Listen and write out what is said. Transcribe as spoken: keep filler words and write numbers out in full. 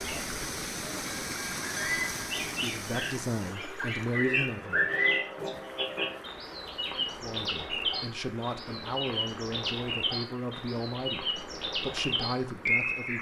Use that design and marry another. Longer, and should not an hour longer enjoy the favor of the Almighty, but should die the death of a